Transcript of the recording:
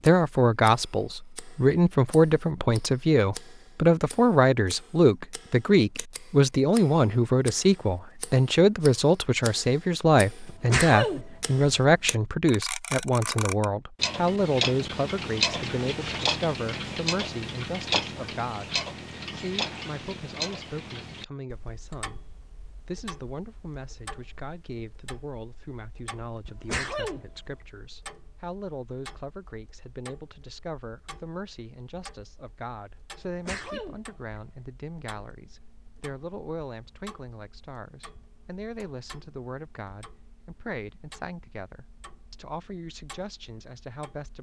There are 4 Gospels, written from 4 different points of view, but of the 4 writers, Luke, the Greek, was the only one who wrote a sequel and showed the results which our Savior's life and death and resurrection produced at once in the world. How little those clever Greeks had been able to discover the mercy and justice of God. See, my book has always spoken of the coming of my Son. This is the wonderful message which God gave to the world through Matthew's knowledge of the Old Testament scriptures. How little those clever Greeks had been able to discover the mercy and justice of God. So they might keep underground in the dim galleries, their little oil lamps twinkling like stars, and there they listened to the word of God and prayed and sang together. To offer you suggestions as to how best to